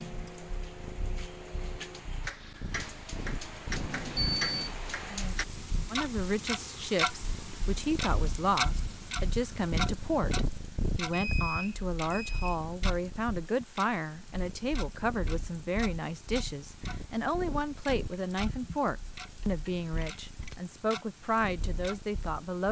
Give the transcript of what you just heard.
One of the richest ships, which he thought was lost, had just come into port. He went on to a large hall where he found a good fire and a table covered with some very nice dishes, and only one plate with a knife and fork, and of being rich, and spoke with pride to those they thought below